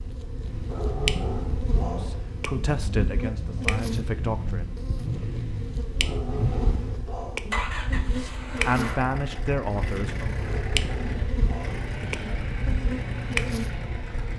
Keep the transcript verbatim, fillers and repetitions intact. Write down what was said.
protested against the scientific doctrine and banished their authors from